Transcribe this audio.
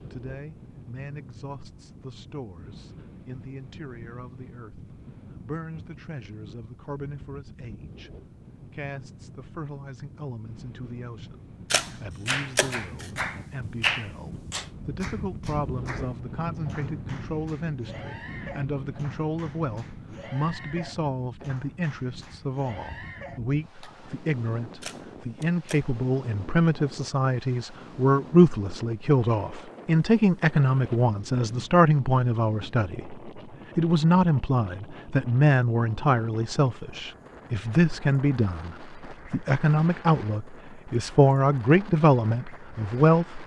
Today, man exhausts the stores in the interior of the earth, burns the treasures of the Carboniferous age, casts the fertilizing elements into the ocean, and leaves the world an empty shell. The difficult problems of the concentrated control of industry and of the control of wealth must be solved in the interests of all. The weak, the ignorant, the incapable in primitive societies were ruthlessly killed off. In taking economic wants as the starting point of our study, it was not implied that men were entirely selfish. If this can be done, the economic outlook is for a great development of wealth